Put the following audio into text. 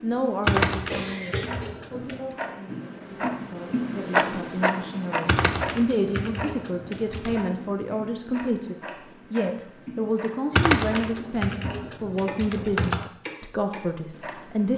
No, or indeed, it was difficult to get payment for the orders completed. Yet, there was the constant drain of expenses for working the business. To God for this, and this